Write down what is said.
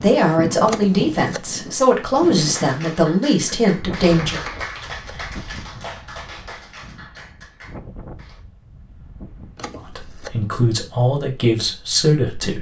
They are its only defense, so it closes them at the least hint of danger. Includes all that gives certitude.